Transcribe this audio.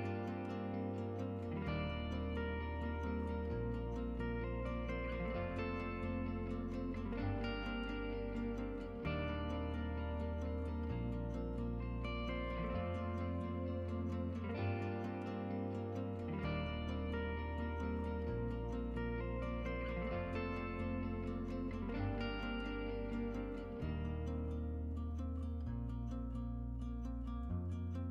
(no speech)